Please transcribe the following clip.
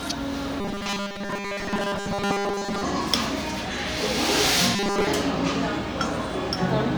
(no speech)